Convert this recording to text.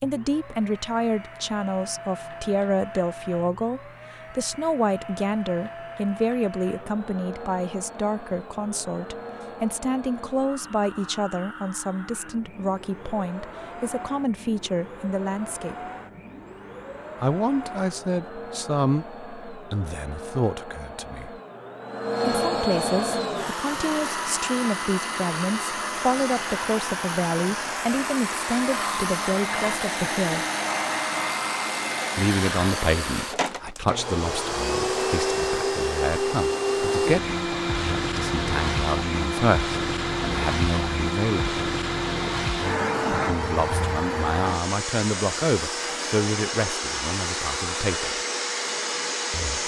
In the deep and retired channels of Tierra del Fuego, the snow-white gander, invariably accompanied by his darker consort, and standing close by each other on some distant rocky point, is a common feature in the landscape. "I want," I said, "some," and then a thought occurred to me. In some places, a continuous stream of these fragments followed up the course of a valley and even extended to the very crest of the hill. Leaving it on the pavement, I clutched the lobster hole hastily back the way I had come. But to get it, I had to disentangle out of me first, and I had no hand available. Picking the lobster under my arm, I turned the block over so that it rested on another part of the table.